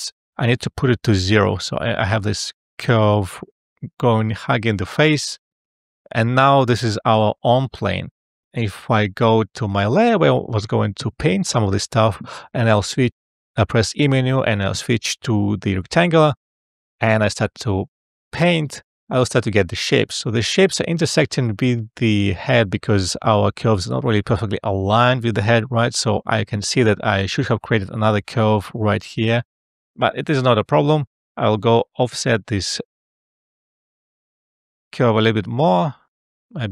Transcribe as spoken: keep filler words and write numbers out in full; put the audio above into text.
I need to put it to zero. So I, I have this curve going hugging the face. And now this is our on plane. If I go to my layer where I was going to paint some of this stuff, and I'll switch, I press E menu and I'll switch to the rectangular, and I start to paint, I'll start to get the shapes. So the shapes are intersecting with the head because our curves are not really perfectly aligned with the head, right? So I can see that I should have created another curve right here, but it is not a problem. I'll go offset this curve a little bit more.